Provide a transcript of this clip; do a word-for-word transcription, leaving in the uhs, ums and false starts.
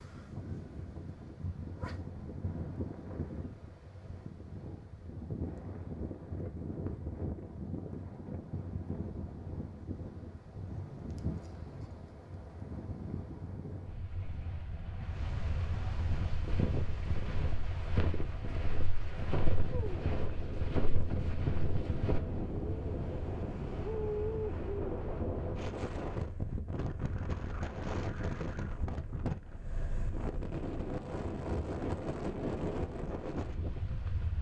(no speech)